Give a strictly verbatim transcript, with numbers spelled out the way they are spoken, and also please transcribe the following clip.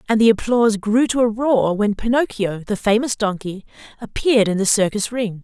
and the applause grew to a roar when Pinocchio, the famous donkey, appeared in the circus ring.